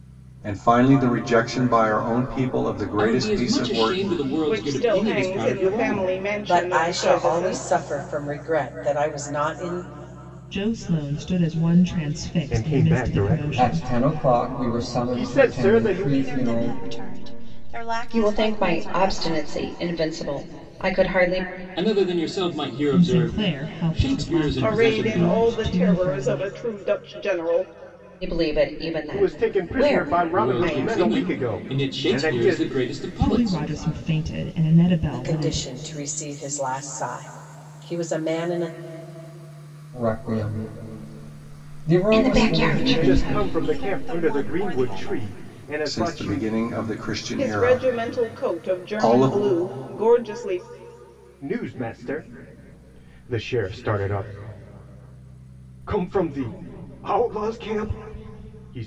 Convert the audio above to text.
And finally, the rejection by our own people of the greatest piece of work, which still hangs in the family mansion. But I shall always suffer from regret that I was not in. Joe Sloan stood as one transfixed and came back directly. At 10 o'clock, we were summoned. He said, "Sir, that you returned. You will think my obstinacy invincible. I could hardly. Another than yourself might here observe. Shakespeare is arrayed in all the terrors of a true Dutch general. You believe it, even then. Who was taken prisoner by Robin Hood a week ago. And yet Shakespeare is the greatest of poets. Willie Rogerson fainted, and Annetta Bell. Conditioned to receive his last sigh. He was a man in a requiem. In the backyard. He just come from the camp under the greenwood tree. And since the beginning of the Christian era. His regimental coat of German blue, gorgeously. Newsmaster. The sheriff started up. Come from the outlaws' camp?